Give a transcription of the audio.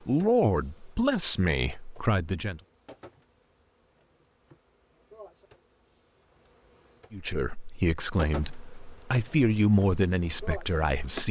"Lord bless me!" cried the gentleman. "Future," he exclaimed, "I fear you more than any spectre I have seen.